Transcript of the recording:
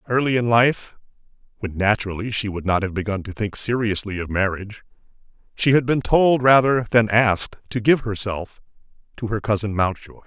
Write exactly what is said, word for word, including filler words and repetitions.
Early in life, when naturally she would not have begun to think seriously of marriage, she had been told rather than asked to give herself to her cousin Mountjoy.